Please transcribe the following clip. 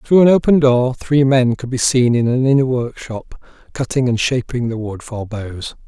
Through an open door, 3 men could be seen in an inner workshop, cutting and shaping the wood for bows.